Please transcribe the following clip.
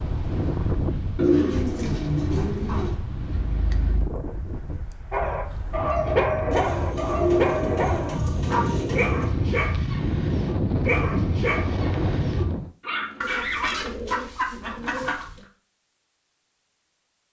(no speech)